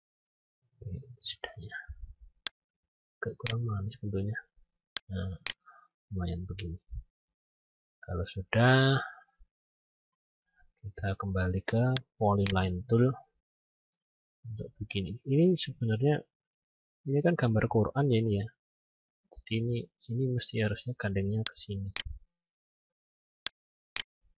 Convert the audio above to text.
Sudahnya agak kurang manis tentunya. Nah, lumayan begini. Kalau sudah, kita kembali ke polyline tool untuk bikin ini. Sebenarnya ini kan gambar Quran ya ini ya. Jadi ini mesti harusnya gandengnya ke sini.